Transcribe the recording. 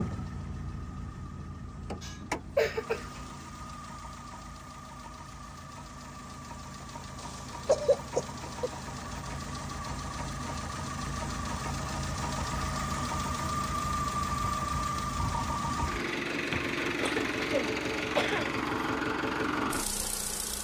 (no speech)